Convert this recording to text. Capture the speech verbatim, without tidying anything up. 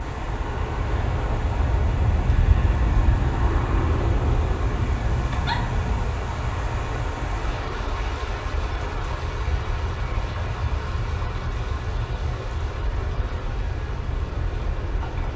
(no speech)